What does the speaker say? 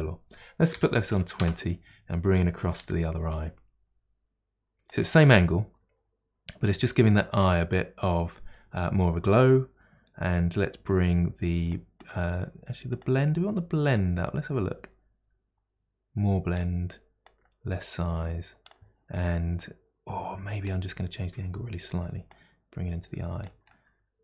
Let's put this on 20 and bring it across to the other eye. So it's the same angle, but it's just giving that eye a bit of more of a glow. And let's bring the, actually the blend, do we want the blend up? Let's have a look. More blend, less size, and maybe I'm just going to change the angle really slightly, bring it into the eye.